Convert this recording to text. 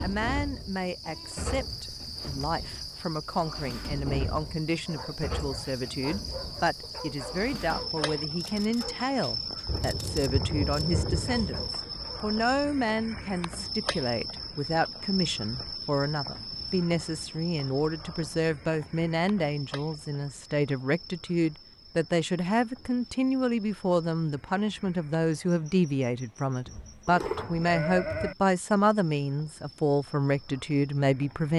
A man may accept life from a conquering enemy on condition of perpetual servitude, but it is very doubtful whether he can entail that servitude on his descendants. For no man can stipulate without commission for another, be necessary in order to preserve both men and angels in a state of rectitude, that they should have continually before them the punishment of those who have deviated from it. But we may hope that by some other means a fall from rectitude may be prevented.